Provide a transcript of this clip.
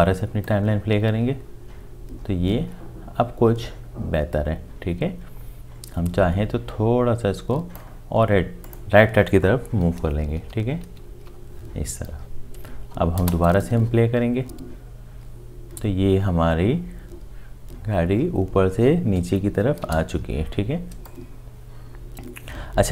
दोबारा से अपनी टाइमलाइन प्ले करेंगे तो ये अब कुछ बेहतर है। ठीक है, हम चाहें तो थोड़ा सा इसको और राइट साइड की तरफ मूव कर लेंगे। ठीक है, इस तरह। अब हम दोबारा से हम प्ले करेंगे तो ये हमारी गाड़ी ऊपर से नीचे की तरफ आ चुकी है। ठीक है,